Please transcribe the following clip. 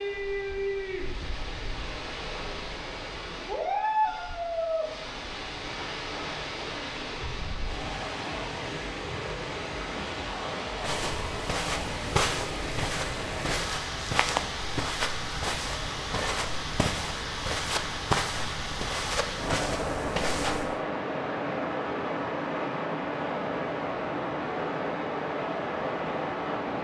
(no speech)